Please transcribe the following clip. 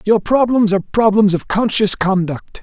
Your problems are problems of conscious conduct.